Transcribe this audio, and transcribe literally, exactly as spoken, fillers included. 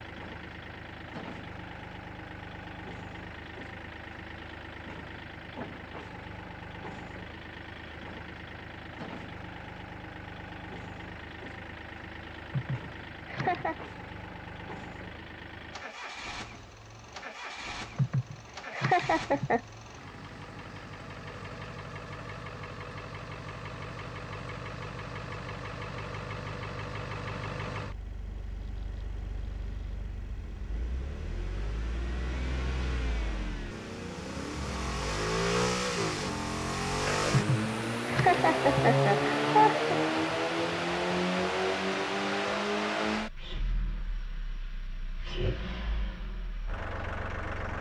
(no speech)